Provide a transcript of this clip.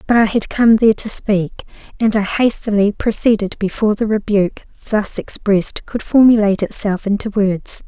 But I had come there to speak, and I hastily proceeded before the rebuke thus expressed could formulate itself into words.